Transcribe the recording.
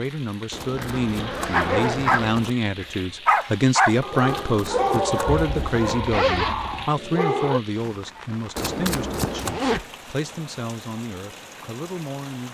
greater number stood leaning in lazy, lounging attitudes against the upright posts that supported the crazy building, while 3 or 4 of the oldest and most distinguished of the chiefs placed themselves on the earth a little more in